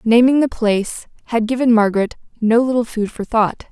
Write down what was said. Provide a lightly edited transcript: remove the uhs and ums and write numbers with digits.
Naming the place had given Margaret no little food for thought.